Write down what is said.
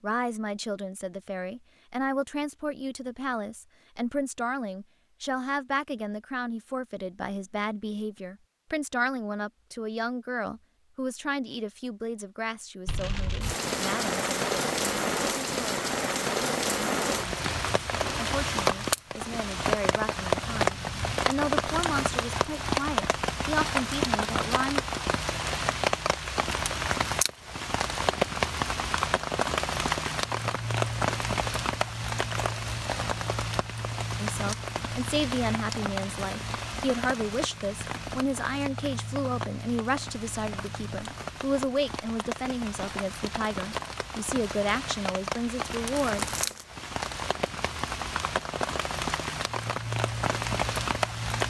"Rise, my children," said the fairy, "and I will transport you to the palace, and Prince Darling shall have back again the crown he forfeited by his bad behavior." Prince Darling went up to a young girl who was trying to eat a few blades of grass, she was so hungry. Unfortunately, this man was very rough and unkind, and though the poor monster was quite quiet, he often beat him without rhyme. And saved the unhappy man's life. He had hardly wished this when his iron cage flew open and he rushed to the side of the keeper, who was awake and was defending himself against the tiger. You see, a good action always brings its reward.